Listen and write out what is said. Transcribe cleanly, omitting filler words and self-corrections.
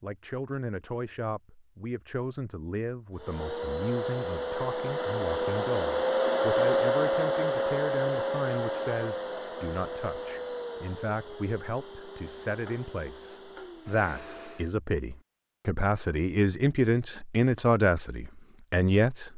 Like children in a toy shop, we have chosen to live with the most amusing of talking and walking dogs, without ever attempting to tear down the sign which says, "Do not touch." In fact, we have helped to set it in place. That is a pity. Capacity is impudent in its audacity, and yet